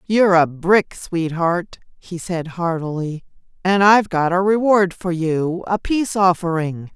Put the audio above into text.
"You're a brick, sweetheart," he said heartily, "and I've got a reward for you, a peace offering."